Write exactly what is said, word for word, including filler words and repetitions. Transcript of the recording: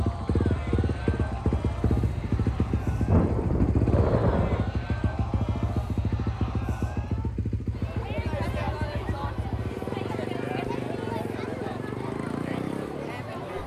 (no speech)